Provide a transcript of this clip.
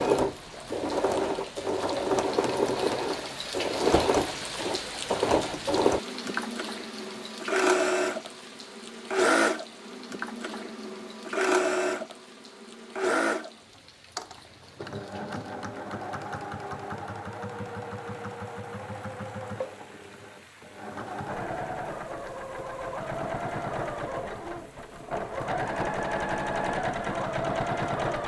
(no speech)